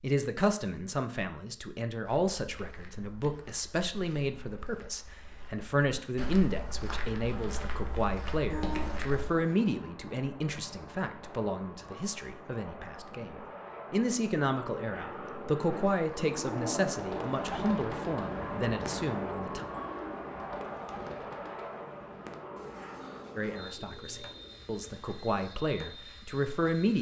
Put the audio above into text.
It is the custom in some families to enter all such records in a book especially made for the purpose, and furnished with an index which enables the Kokwai player to refer immediately to any interesting fact belonging to the history of any past game. In this economical era, the Kokwai takes of necessity a much humbler form than it assumed in the time. Aristocracy enables the Kokwai player to refer immediately